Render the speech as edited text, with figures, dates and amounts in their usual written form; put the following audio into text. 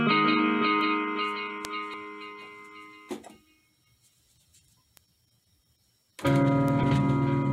(no speech)